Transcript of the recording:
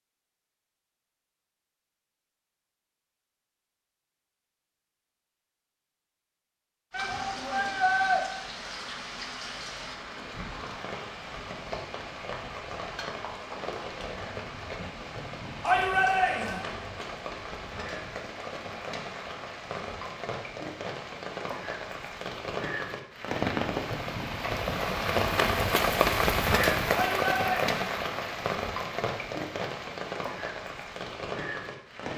(no speech)